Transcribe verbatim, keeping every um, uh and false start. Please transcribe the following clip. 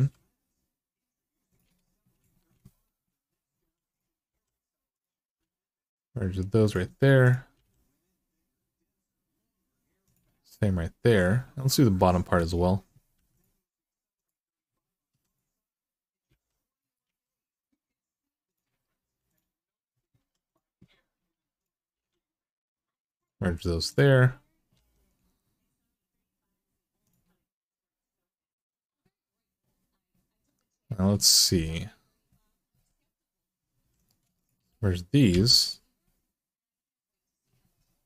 Merge those right there. Same right there. Let's do the bottom part as well. Merge those there. Now let's see. Merge these.